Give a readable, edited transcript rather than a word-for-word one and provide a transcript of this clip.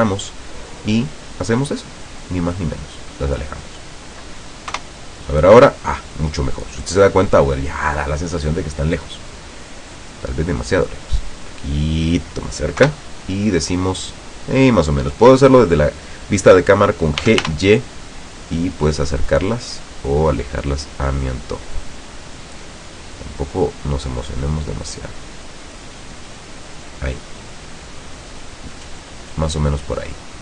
y hacemos eso, ni más ni menos, las alejamos. A ver ahora, mucho mejor. Si usted se da cuenta, bueno, ya da la sensación de que están lejos, tal vez demasiado lejos. Poquito más cerca y decimos, más o menos. Puedo hacerlo desde la vista de cámara con G, Y, y puedes acercarlas o alejarlas a mi antojo. Tampoco nos emocionemos demasiado. Ahí, más o menos por ahí.